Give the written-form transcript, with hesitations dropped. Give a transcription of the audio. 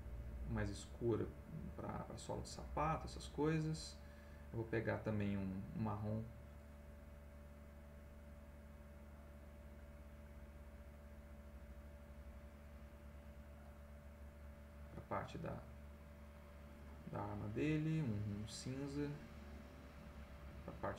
mais escura para sola de sapato, essas coisas. Eu vou pegar também um marrom para a parte da arma dele, um cinza para a parte